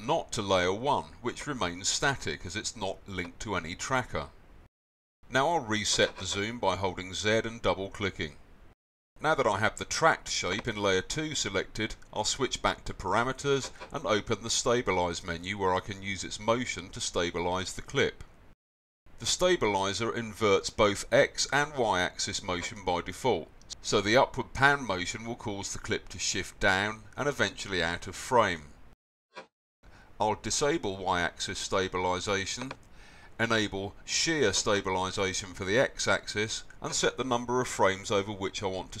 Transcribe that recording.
not to layer 1, which remains static as it's not linked to any tracker. Now I'll reset the zoom by holding Z and double clicking. Now that I have the tracked shape in layer 2 selected, I'll switch back to parameters and open the stabilize menu where I can use its motion to stabilize the clip. The stabilizer inverts both X and Y axis motion by default, so the upward pan motion will cause the clip to shift down and eventually out of frame. I'll disable Y axis stabilization, enable shear stabilization for the X axis and set the number of frames over which I want to